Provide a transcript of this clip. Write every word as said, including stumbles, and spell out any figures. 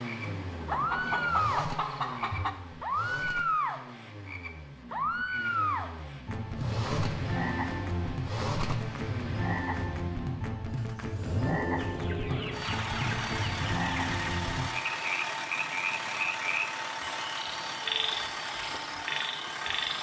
(no speech)